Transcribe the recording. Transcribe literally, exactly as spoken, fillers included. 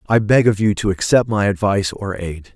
I beg of you to accept my advice or aid.